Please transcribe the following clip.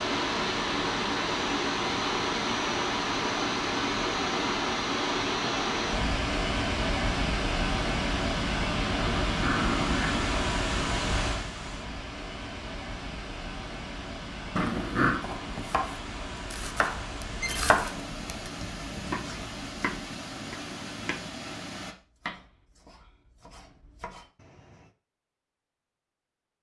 (no speech)